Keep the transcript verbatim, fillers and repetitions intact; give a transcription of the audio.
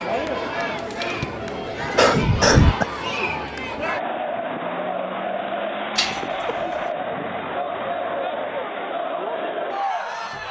(no speech)